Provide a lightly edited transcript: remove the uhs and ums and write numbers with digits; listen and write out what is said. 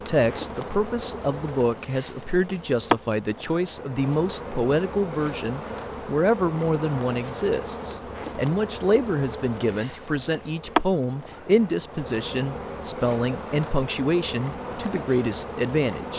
text, the purpose of the book has appeared to justify the choice of the most poetical version wherever more than one exists, and much labor has been given to present each poem in disposition, spelling, and punctuation to the greatest advantage.